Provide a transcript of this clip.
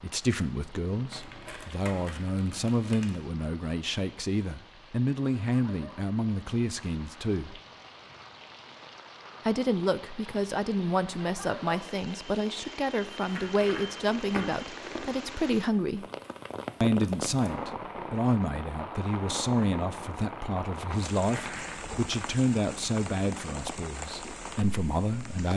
It's different with girls, though I've known some of them that were no great shakes either, and middling handily among the clear skins too. I didn't look because I didn't want to mess up my things, but I should gather from the way it's jumping about that it's pretty hungry. Wayne didn't say it, but I made out that he was sorry enough for that part of his life which had turned out so bad for us boys, and for Mother and